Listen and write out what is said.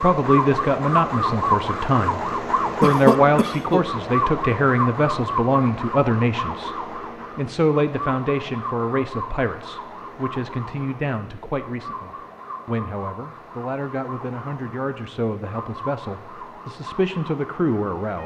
Probably this got monotonous in course of time, for in their wild sea courses they took to harrying the vessels belonging to other nations, and so laid the foundation for a race of pirates, which has continued down to quite recently. When, however, the latter got within 100 yards or so of the helpless vessel, the suspicions of the crew were aroused.